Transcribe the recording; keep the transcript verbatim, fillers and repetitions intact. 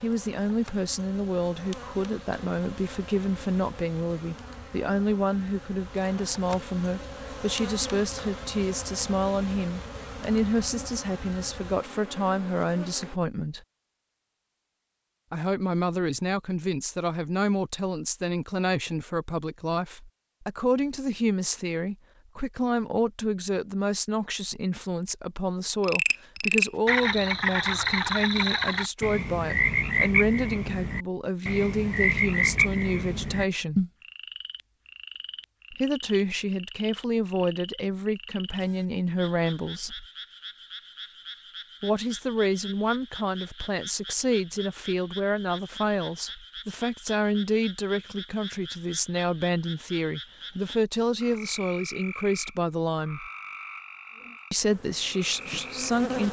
He was the only person in the world who could at that moment be forgiven for not being Willoughby, the only one who could have gained a smile from her, but she dispersed her tears to smile on him, and in her sister's happiness forgot for a time her own disappointment. I hope my mother is now convinced that I have no more talents than inclination for a public life. According to the humus theory, quicklime ought to exert the most noxious influence upon the soil, because all organic matters contained in it are destroyed by it, and rendered incapable of yielding their humus to a new vegetation. Hitherto she had carefully avoided every companion in her rambles. What is the reason one kind of plant succeeds in a field where another fails? The facts are indeed directly contrary to this now abandoned theory. The fertility of the soil is increased by the lime. She said that she sh- sunk into